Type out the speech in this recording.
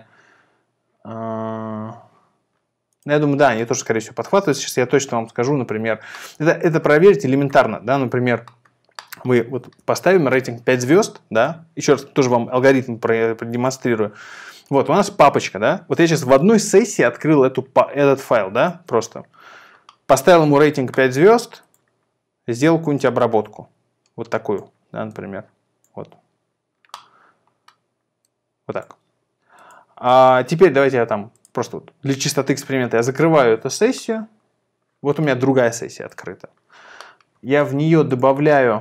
Я думаю, да, они тоже, скорее всего, подхватывают. Сейчас я точно вам скажу, например, это проверить элементарно, да, например, мы вот поставим рейтинг 5 звезд, да, еще раз тоже вам алгоритм продемонстрирую. Вот, у нас папочка, да, вот я сейчас в одной сессии открыл этот файл, да, просто поставил ему рейтинг 5 звезд, сделал какую-нибудь обработку, вот такую, да, например, вот так. А теперь давайте я там просто вот для чистоты эксперимента я закрываю эту сессию. Вот у меня другая сессия открыта. Я в нее добавляю